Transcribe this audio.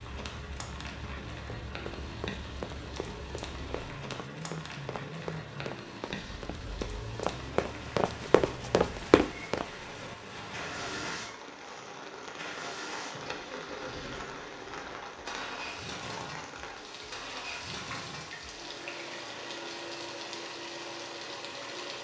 (no speech)